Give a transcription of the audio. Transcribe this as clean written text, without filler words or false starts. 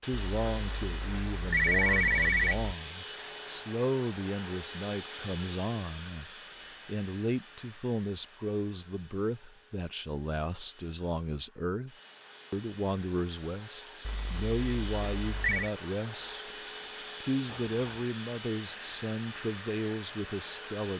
'Tis long till eve and morn are gone, Slow the endless night comes on, And late to fulness grows the birth That shall last as long as earth. Wanderers west, know ye why ye cannot rest? 'Tis that every mother's son Travails with a skeleton